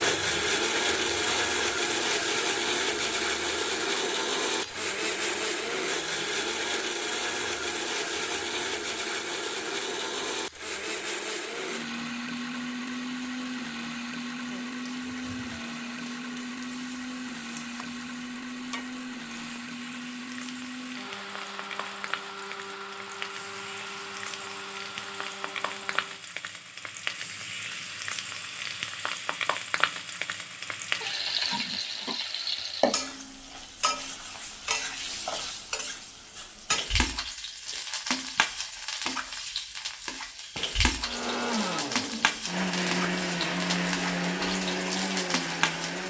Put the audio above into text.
(no speech)